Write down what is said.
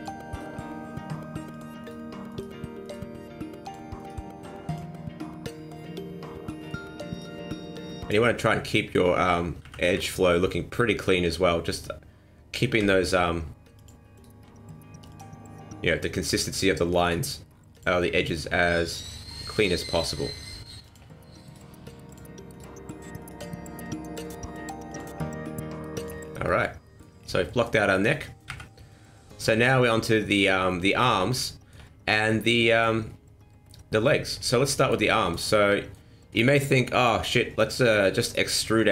And you want to try and keep your edge flow looking pretty clean as well. Just keeping those, the consistency of the lines, the edges as clean as possible. All right, so we've blocked out our neck. So now we're onto the arms and the legs. So let's start with the arms. So you may think, oh shit, let's just extrude